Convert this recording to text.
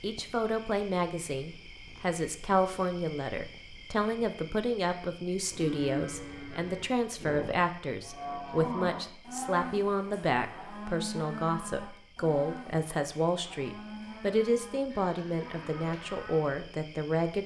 Each Photoplay magazine has its California letter, telling of the putting up of new studios and the transfer of actors, with much slap-you-on-the-back personal gossip. Gold, as has Wall Street, but it is the embodiment of the natural ore that the ragged